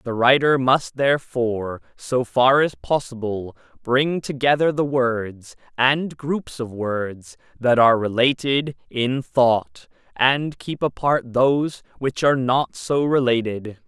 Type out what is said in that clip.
The writer must therefore, so far as possible, bring together the words and groups of words that are related in thought, and keep apart those which are not so related.